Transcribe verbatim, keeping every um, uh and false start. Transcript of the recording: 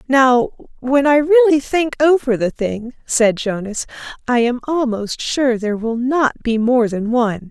"Now, when I really think over the thing," said Jonas, "I am almost sure there will not be more than one.